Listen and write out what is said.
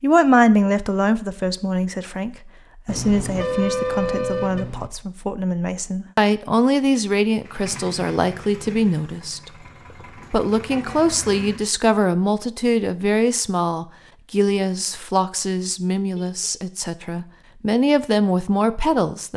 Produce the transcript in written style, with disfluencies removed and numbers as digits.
"You won't mind being left alone for the first morning," said Frank, as soon as they had finished the contents of one of the pots from Fortnum and Mason. Right, only these radiant crystals are likely to be noticed. But looking closely, you discover a multitude of very small Gilias, Phloxes, Mimulus, etc., many of them with more petals